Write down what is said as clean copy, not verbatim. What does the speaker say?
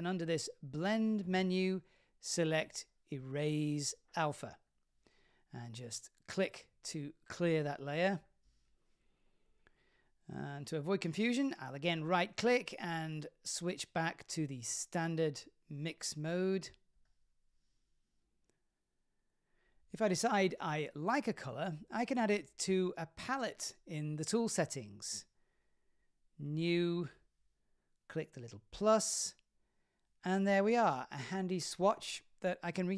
And under this blend menu, select Erase Alpha. And just click to clear that layer. And to avoid confusion, I'll again right click and switch back to the standard mix mode. If I decide I like a color, I can add it to a palette in the tool settings. New, click the little plus, and there we are, a handy swatch that I can